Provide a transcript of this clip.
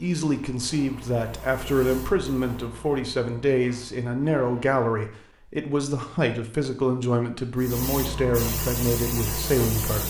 easily conceived that, after an imprisonment of 47 days in a narrow gallery, it was the height of physical enjoyment to breathe a moist air impregnated with saline carpet.